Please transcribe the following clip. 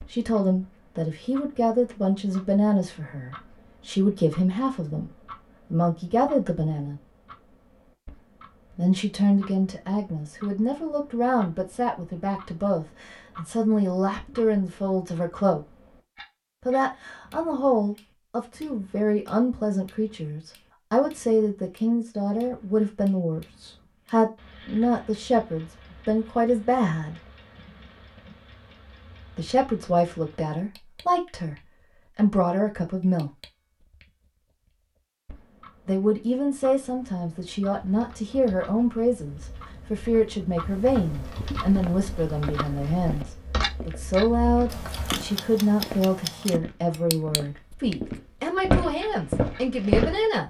She told him that if he would gather the bunches of bananas for her, she would give him half of them. The monkey gathered the banana. Then she turned again to Agnes, who had never looked round but sat with her back to both, and suddenly lapped her in the folds of her cloak. So that, on the whole, of two very unpleasant creatures, I would say that the king's daughter would have been the worst, had not the shepherd's been quite as bad. The shepherd's wife looked at her, liked her, and brought her a cup of milk. They would even say sometimes that she ought not to hear her own praises, for fear it should make her vain, and then whisper them behind their hands, but so loud that she could not fail to hear every word. Feet, and my 2 hands, and give me a banana.